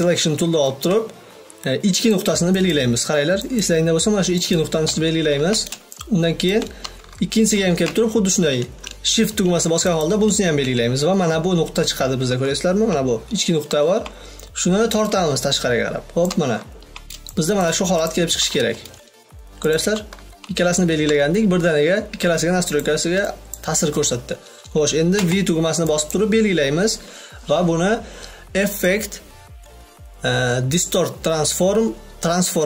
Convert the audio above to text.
selection tool'da olib turib, ichki nuqtasini belgilaymiz. Qaranglar, eslanglar bo'lsa, mana shu ichki nuqtani belgilaymiz. Undan keyin ikkinchisiga ham kelib turib, xuddi shunday shift tugmasi bosgan holda bunisini ham belgilaymiz va mana bu nuqta chiqadi bizda, ko'rasizlarmi? Mana bu ichki nuqta bor. Shuni tortamiz tashqariga qarab. Xo'p, mana. Bizda mana shu holat kelib chiqish kerak. Ko'rasizlar? Ikkalasini belgilagandik, birdaniga ikkalasiga nastroykasiga ta'sir ko'rsatdi. Xo'sh, endi V tugmasini bosib turib belgilaymiz va buni effect distort transform